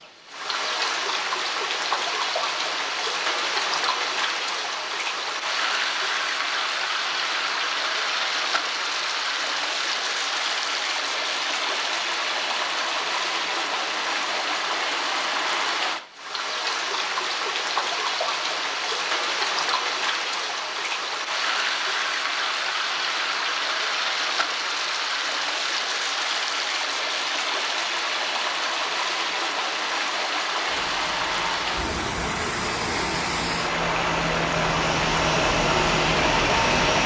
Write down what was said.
(no speech)